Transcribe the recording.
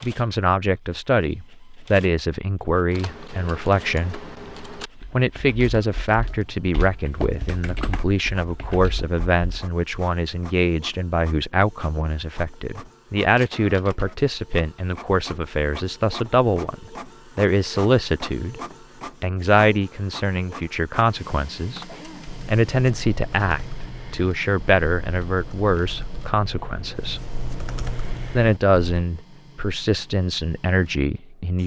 becomes an object of study, that is, of inquiry and reflection, when it figures as a factor to be reckoned with in the completion of a course of events in which one is engaged and by whose outcome one is affected. The attitude of a participant in the course of affairs is thus a double one. There is solicitude, anxiety concerning future consequences, and a tendency to act to assure better and avert worse consequences than it does in persistence and energy in